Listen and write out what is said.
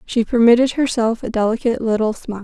She permitted herself a delicate little smile.